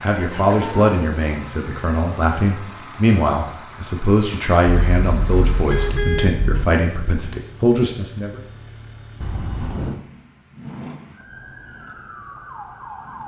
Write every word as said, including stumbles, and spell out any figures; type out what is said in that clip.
"Have your father's blood in your veins," said the colonel, laughing. "Meanwhile, I suppose you try your hand on the village boys to content your fighting propensity. Soldiers must never..."